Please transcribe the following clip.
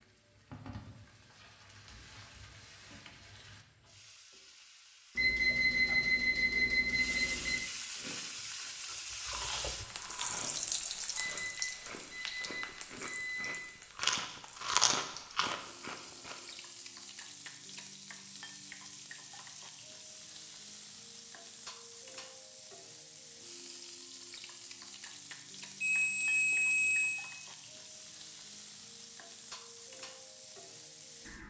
(no speech)